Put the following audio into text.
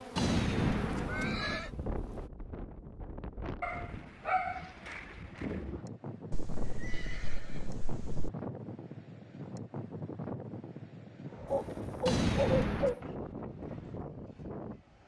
(no speech)